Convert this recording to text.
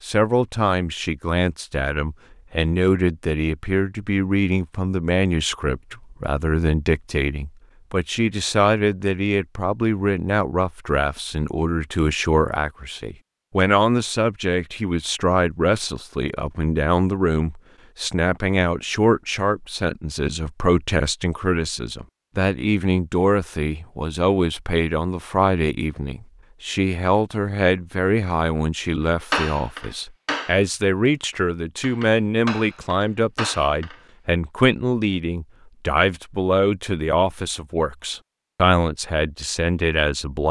Several times she glanced at him and noted that he appeared to be reading from the manuscript rather than dictating, but she decided that he had probably written out rough drafts in order to assure accuracy. When on the subject, he would stride restlessly up and down the room, snapping out short, sharp sentences of protest and criticism. That evening, Dorothy was always paid on the Friday evening. She held her head very high when she left the office. As they reached her, the two men nimbly climbed up the side, and Quentin, leading, dived below to the office of works. Silence had descended as a